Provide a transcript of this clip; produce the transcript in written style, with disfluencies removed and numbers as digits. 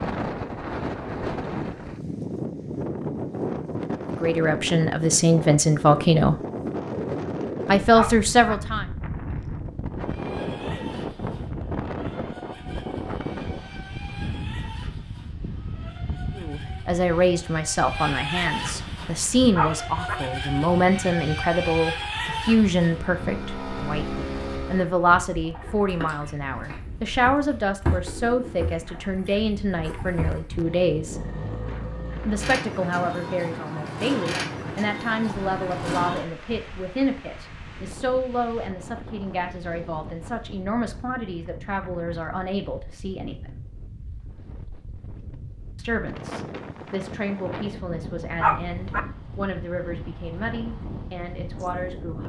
Great eruption of the St. Vincent volcano. I fell through several times. As I raised myself on my hands. The scene was awful, the momentum incredible, diffusion perfect, white, and the velocity 40 miles an hour. The showers of dust were so thick as to turn day into night for nearly 2 days. The spectacle, however, varies almost daily, and at times the level of the lava in the pit within a pit is so low and the suffocating gases are evolved in such enormous quantities that travelers are unable to see anything. Disturbance. This tranquil peacefulness was at an end, one of the rivers became muddy, and its waters grew high.